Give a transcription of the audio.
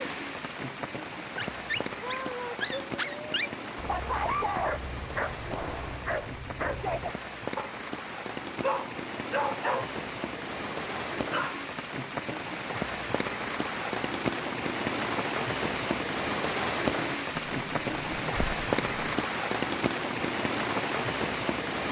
(no speech)